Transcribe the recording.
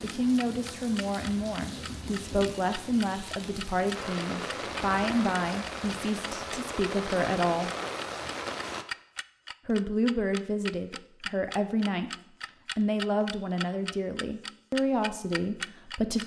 The king noticed her more and more. He spoke less and less of the departed queen. By and by, he ceased to speak of her at all. Her blue bird visited her every night, and they loved one another dearly. Curiosity, but to